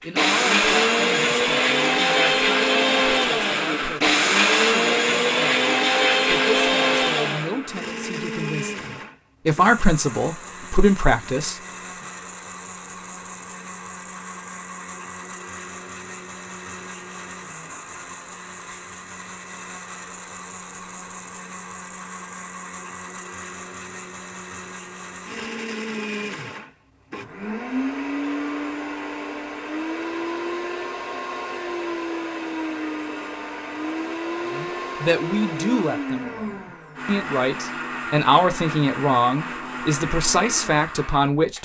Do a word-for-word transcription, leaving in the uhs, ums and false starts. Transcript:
You know, uh, in this day, there are platforms that allow for personal branding, but this has had no tendency to convince them. If our principle, put in practice, that we do let them alone. It right and our thinking it wrong is the precise fact upon which